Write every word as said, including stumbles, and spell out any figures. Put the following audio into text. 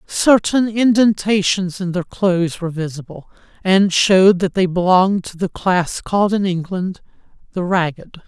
Certain indentations in their clothes were visible, and showed that they belonged to the class called in England the ragged.